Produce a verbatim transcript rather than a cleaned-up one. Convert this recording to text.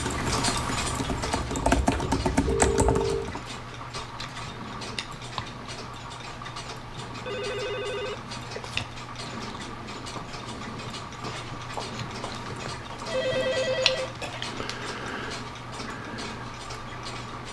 (no speech)